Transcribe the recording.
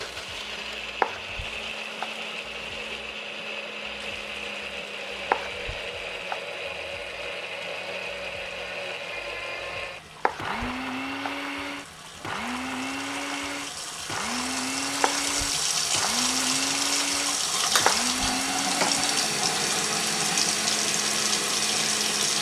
(no speech)